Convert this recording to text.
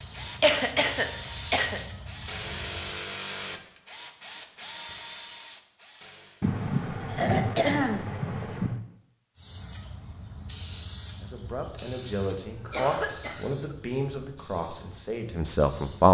As abrupt an agility caught one of the beams of the cross and saved himself from falling.